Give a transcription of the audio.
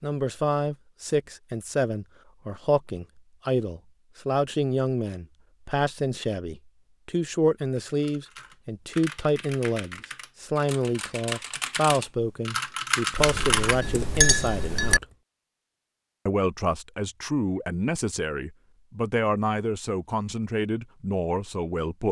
Numbers 5, 6, and 7 are hulking, idle, slouching young men, patched and shabby, too short in the sleeves and too tight in the legs, slimily clothed, foul-spoken, repulsive, wretched inside and out. I well trust as true and necessary, but they are neither so concentrated nor so well put.